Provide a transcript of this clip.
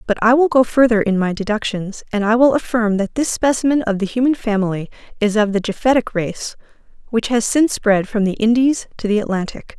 But I will go further in my deductions, and I will affirm that this specimen of the human family is of the Japhetic race, which has since spread from the Indies to the Atlantic.